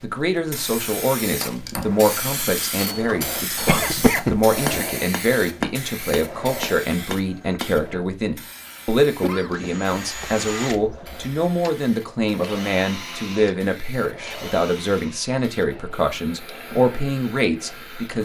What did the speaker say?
The greater the social organism, the more complex and varied its parts, the more intricate and varied the interplay of culture and breed and character within it. Political liberty amounts, as a rule, to no more than the claim of a man to live in a parish without observing sanitary precautions or paying rates because